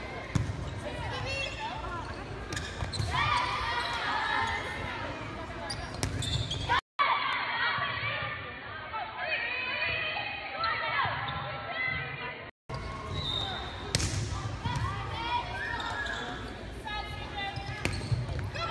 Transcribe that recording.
(no speech)